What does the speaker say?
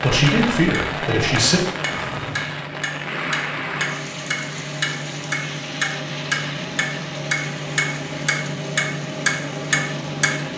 But she did fear that if she sit...